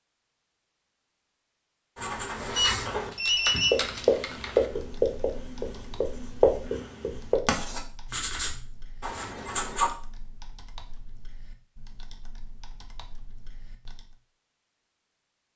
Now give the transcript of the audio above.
(no speech)